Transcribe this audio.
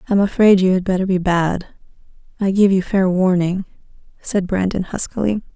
"I'm afraid you had better be bad. I give you fair warning," said Brandon huskily.